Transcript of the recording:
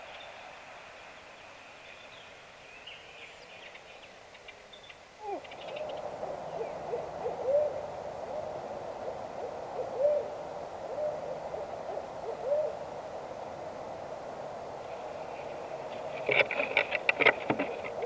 (no speech)